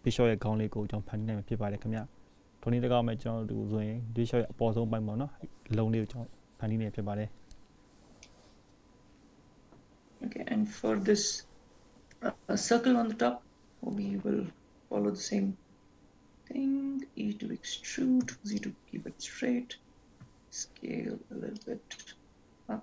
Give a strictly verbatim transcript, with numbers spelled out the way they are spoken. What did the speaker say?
ဒီရှော့ရဲ့ခေါင်းလေးကိုကျွန်တော်ဖန်တီးနိုင်မှာဖြစ်ပါတယ်ခင်ဗျာဒုနည်းတစ်ကောင်မဲ့ကျွန်တော်တို့ဆိုရင်ဒီရှော့ရဲ့အပေါ်ဆုံးပိုင်းပေါ့နော်လုံးလေးကိုကျွန်တော်ဖန်တီးနေဖြစ်ပါတယ် Okay, and for this uh, circle on the top we will follow the same thing. E to extrude, Z to keep it straight, scale a little bit up.